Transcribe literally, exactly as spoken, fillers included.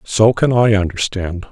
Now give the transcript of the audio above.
So can I understand.